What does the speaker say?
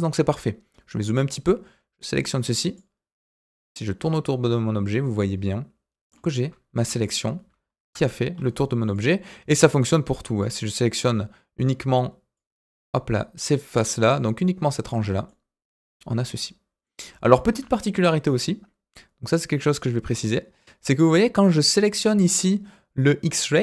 Donc c'est parfait. Je vais zoomer un petit peu, je sélectionne ceci. Si je tourne autour de mon objet, vous voyez bien que j'ai ma sélection qui a fait le tour de mon objet. Et ça fonctionne pour tout. Hein. Si je sélectionne uniquement, hop là, ces faces-là, donc uniquement cette rangée-là, on a ceci. Alors petite particularité aussi, donc ça c'est quelque chose que je vais préciser, c'est que vous voyez quand je sélectionne ici le X-Ray,